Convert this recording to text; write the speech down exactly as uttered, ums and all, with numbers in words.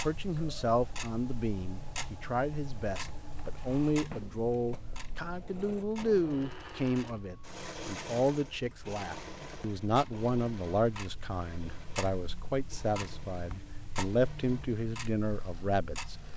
Perching himself on the beam, he tried his best, but only a droll "cock a doodle doo" came of it, and all the chicks laughed. He was not one of the largest kind, but I was quite satisfied, and left him to his dinner of rabbits.